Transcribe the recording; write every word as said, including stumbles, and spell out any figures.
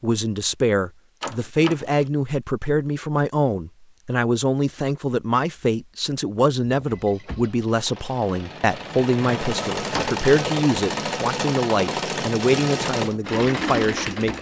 was in despair. The fate of Agnew had prepared me for my own, and I was only thankful that my fate, since it was inevitable, would be less appalling. At holding my pistol, prepared to use it, watching the light, and awaiting the time when the glowing fire should make